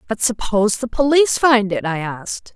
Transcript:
But suppose the police find it, I asked.